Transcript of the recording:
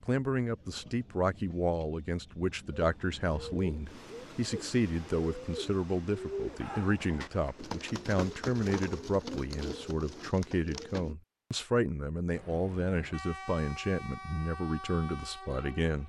Clambering up the steep rocky wall against which the doctor's house leaned, he succeeded, though with considerable difficulty, in reaching the top, which he found terminated abruptly in a sort of truncated cone. This frightened them, and they all vanished as if by enchantment and never returned to the spot again.